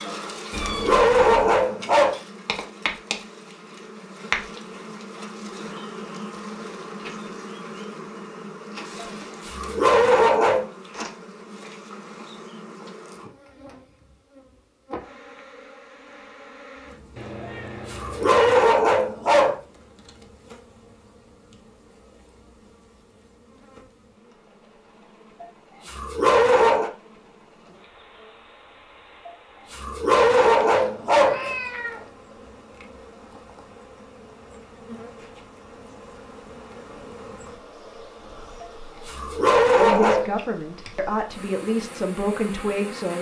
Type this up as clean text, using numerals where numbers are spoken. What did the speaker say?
Government. There ought to be at least some broken twigs or